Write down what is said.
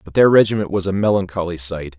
but their regiment was a melancholy sight.